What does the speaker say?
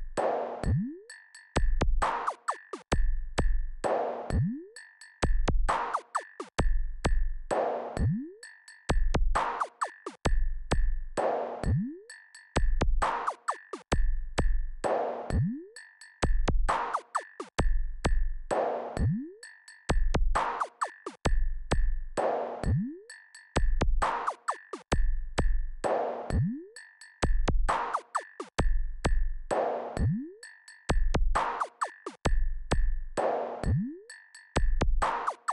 (no speech)